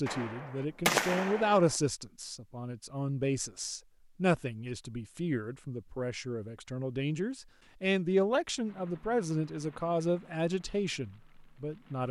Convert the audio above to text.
constituted that it can stand without assistance upon its own basis. Nothing is to be feared from the pressure of external dangers, and the election of the president is a cause of agitation, but not